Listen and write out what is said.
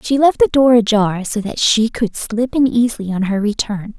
She left the door ajar so that she could slip in easily on her return.